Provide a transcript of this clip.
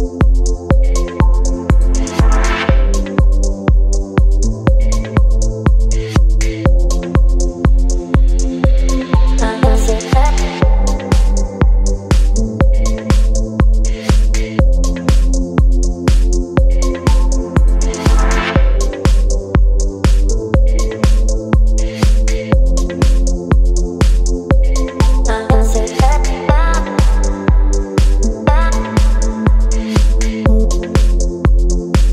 (no speech)